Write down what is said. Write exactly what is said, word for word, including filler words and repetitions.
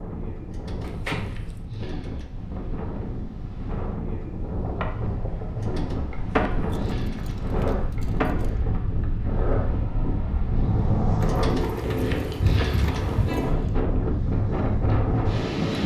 (no speech)